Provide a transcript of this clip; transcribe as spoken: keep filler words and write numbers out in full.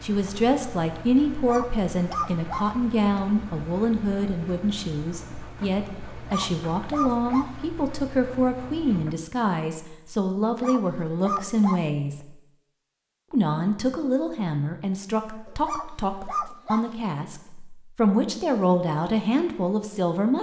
She was dressed like any poor peasant in a cotton gown, a woolen hood, and wooden shoes, yet as she walked along, people took her for a queen in disguise, so lovely were her looks and ways. Yunnan took a little hammer and struck tock tock on the cask, from which there rolled out a handful of silver money.